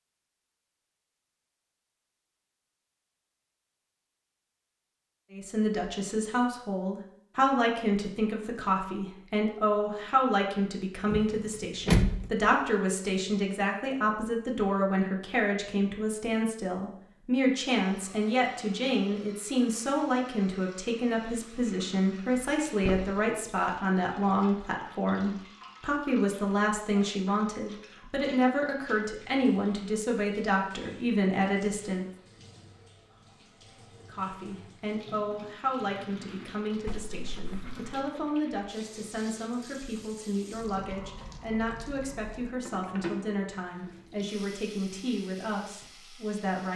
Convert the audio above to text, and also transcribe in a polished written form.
Place in the Duchess's household. How like him to think of the coffee, and oh, how like him to be coming to the station. The doctor was stationed exactly opposite the door when her carriage came to a standstill. Mere chance, and yet to Jane it seemed so like him to have taken up his position precisely at the right spot on that long platform. Coffee was the last thing she wanted, but it never occurred to anyone to disobey the doctor, even at a distance. Coffee, and oh, how like him to be coming to the station. To telephone the Duchess to send some of her people to meet your luggage, and not to expect you herself until dinner time, as you were taking tea with us. Was that right?